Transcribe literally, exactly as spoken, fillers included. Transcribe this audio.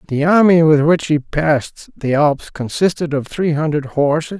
The army with which he passed the Alps consisted of three hundred horse,